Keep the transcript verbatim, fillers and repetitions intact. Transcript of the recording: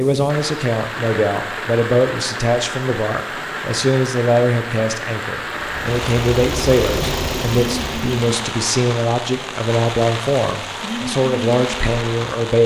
It was on his account, no doubt, that a boat was detached from the bark as soon as the latter had cast anchor, and it came with eight sailors, amidst whom was to be seen an object of an oblong form, a sort of large pannier or bale.